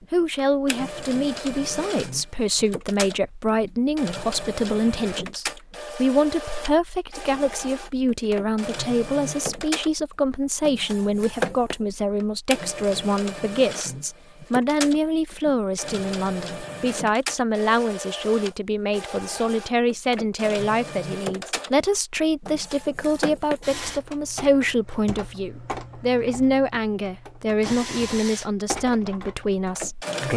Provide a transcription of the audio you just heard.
Who shall we have to meet you besides? Pursued the Major, brightening with hospitable intentions. We want a perfect galaxy of beauty around the table as a species of compensation when we have got Miserrimus Dexter as one of the guests. Madame Mirlifleur is still in London. Besides, some allowance is surely to be made for the solitary, sedentary life that he leads. Let us treat this difficulty about Dexter from a social point of view. There is no anger. There is not even a misunderstanding between us.